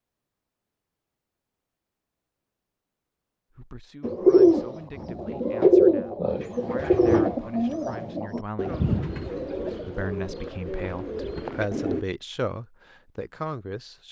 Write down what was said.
Who pursue crime so vindictively, answer now. Why are there unpunished crimes in your dwelling? The Baroness became pale. As the debate showed, that Congress